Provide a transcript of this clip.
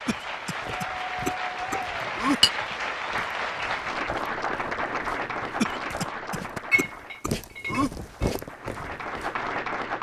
(no speech)